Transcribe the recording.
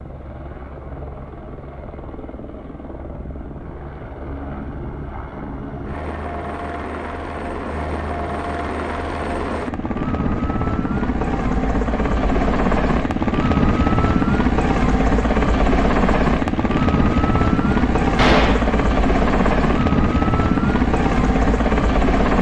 (no speech)